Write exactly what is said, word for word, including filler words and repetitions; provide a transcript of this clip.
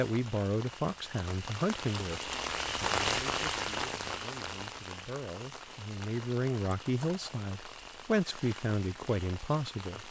that we borrowed a foxhound to hunt him with. And we to the burrow on a neighboring rocky hillside, whence we found it quite impossible